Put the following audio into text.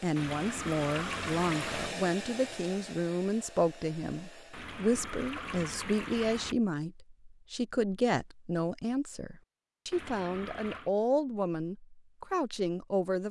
And once more Blanca went to the king's room and spoke to him. Whisper as sweetly as she might, she could get no answer. She found an old woman crouching over the